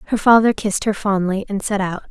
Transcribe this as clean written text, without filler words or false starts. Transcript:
Her father kissed her fondly and set out.